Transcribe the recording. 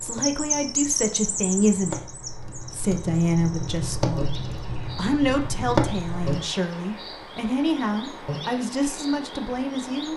It's likely I'd do such a thing, isn't it? Said Diana with just scorn. I'm no telltale, Aunt Shirley. And anyhow, I was just as much to blame as you.